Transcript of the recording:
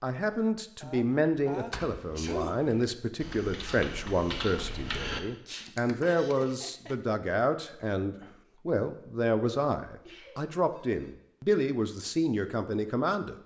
I happened to be mending a telephone line in this particular trench one thirsty day, and there was the dugout, and, well, there was I. I dropped in. Billy was the senior company commander.